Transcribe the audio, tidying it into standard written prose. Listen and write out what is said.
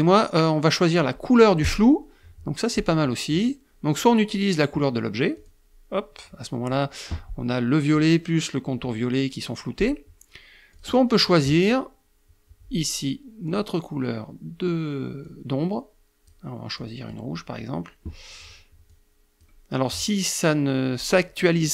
Et moi, on va choisir la couleur du flou, donc ça c'est pas mal aussi. Donc soit on utilise la couleur de l'objet, hop, à ce moment-là, on a le violet plus le contour violet qui sont floutés, soit on peut choisir ici notre couleur d'ombre. On va choisir une rouge par exemple. Alors si ça ne s'actualise